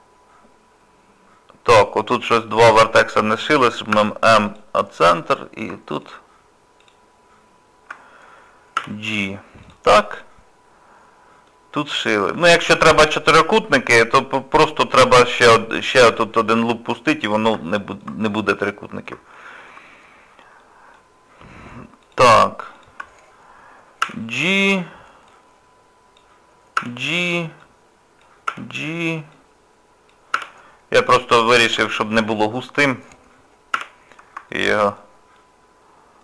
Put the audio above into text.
Так, отут щось два вертекса не сшилось, щоб нам М, а центр, і тут G. Так. Тут шили. Ну, якщо треба чотирикутники, то просто треба ще тут один луп пустити, і воно не буде трикутників. Так. G, G, G. Я просто вирішив, щоб не було густим. І його